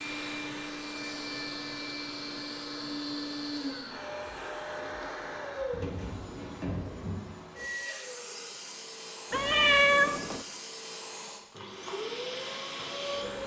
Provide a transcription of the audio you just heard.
(no speech)